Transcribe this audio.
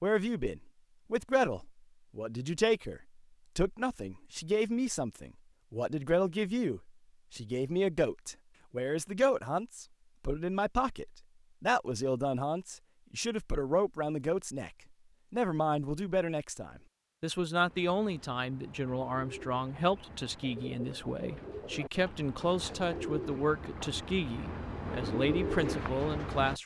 Where have you been? With Gretel. What did you take her? Took nothing. She gave me something. What did Gretel give you? She gave me a goat. Where is the goat, Hans? Put it in my pocket. That was ill done, Hans. You should have put a rope round the goat's neck. Never mind, we'll do better next time. This was not the only time that General Armstrong helped Tuskegee in this way. She kept in close touch with the work at Tuskegee as Lady Principal and class